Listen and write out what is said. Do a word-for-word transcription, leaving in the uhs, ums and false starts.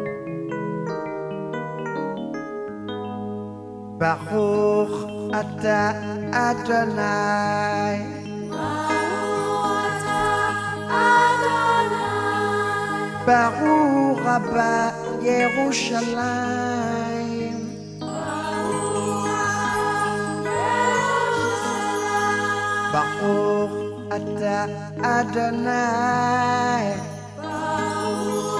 Baruch Ata Adonai. Baruch Ata Adonai. Baruch Rabba Yerushalayim. Baruch Ata Adonai.